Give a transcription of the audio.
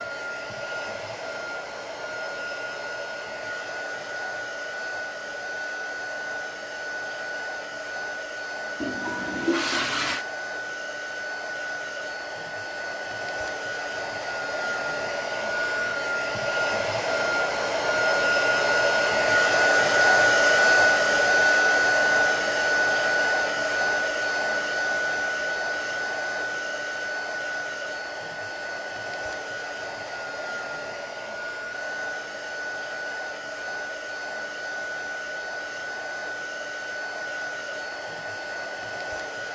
(no speech)